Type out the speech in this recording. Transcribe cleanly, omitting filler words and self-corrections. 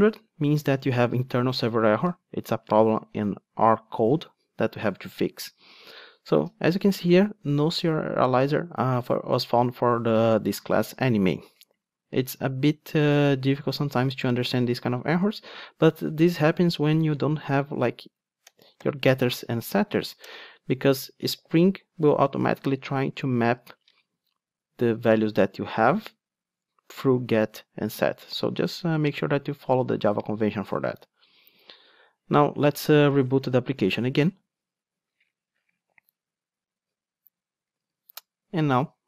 means that you have internal server error. It's a problem in our code that we have to fix. So as you can see here, no serializer was found for this class anime. It's a bit difficult sometimes to understand these kind of errors, but this happens when you don't have like your getters and setters, because Spring will automatically try to map the values that you have through get and set. So just make sure that you follow the Java convention for that. Now let's reboot the application again. And now